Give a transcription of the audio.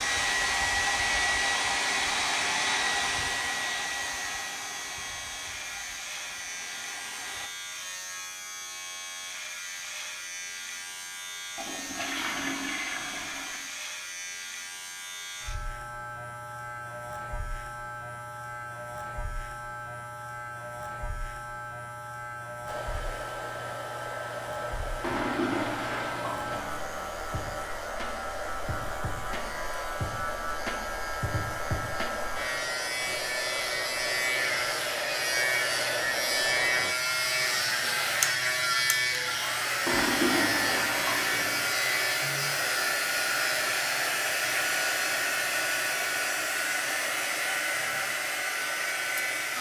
(no speech)